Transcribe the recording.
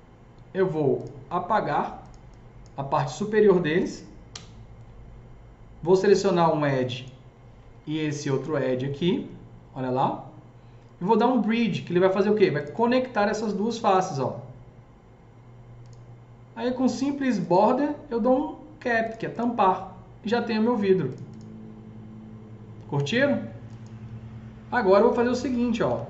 eu vou apagar a parte superior deles. Vou selecionar um edge e esse outro edge aqui, olha lá. E vou dar um bridge, que ele vai fazer o quê? Vai conectar essas duas faces, ó. Aí com simples border eu dou um cap, que é tampar. E já tenho meu vidro. Curtiram? Agora eu vou fazer o seguinte, ó.